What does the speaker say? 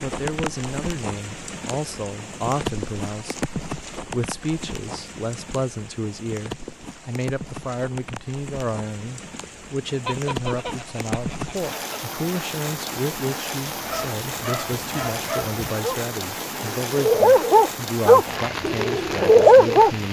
But there was another name, also often pronounced, with speeches less pleasant to his ear. I made up the fire and we continued our ironing, which had been interrupted some hours before. A cool assurance with which she said this was too much for Underby's gravity, and the wisdom to do our flat candles